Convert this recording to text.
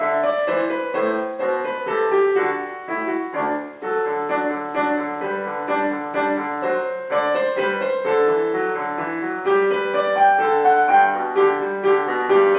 (no speech)